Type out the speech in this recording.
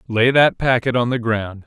Lay that packet on the ground.